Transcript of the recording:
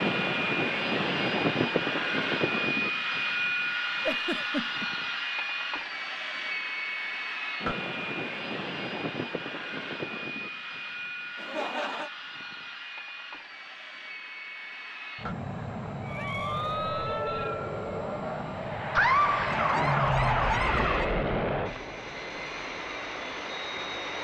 (no speech)